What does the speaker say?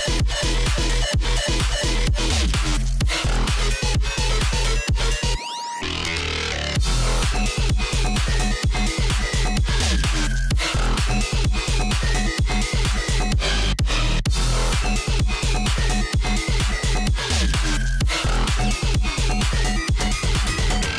(no speech)